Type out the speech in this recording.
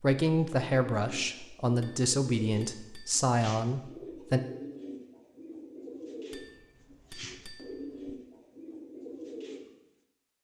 breaking the hairbrush on the disobedient scion, then